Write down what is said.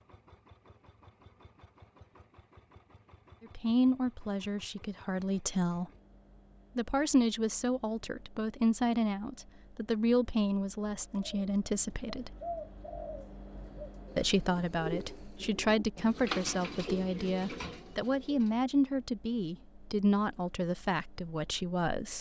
Their pain or pleasure she could hardly tell. The parsonage was so altered, both inside and out, that the real pain was less than she had anticipated. That she thought about it, she tried to comfort herself with the idea that what he imagined her to be did not alter the fact of what she was.